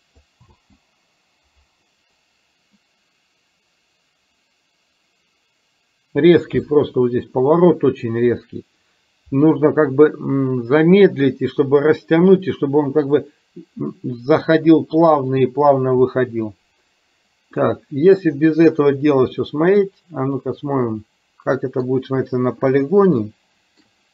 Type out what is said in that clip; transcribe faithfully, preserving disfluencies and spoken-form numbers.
Резкий, просто вот здесь поворот очень резкий. Нужно как бы замедлить, и чтобы растянуть, и чтобы он как бы заходил плавно и плавно выходил. Так, если без этого дела все смотреть, а ну-ка смотрим, как это будет смотреться на полигоне.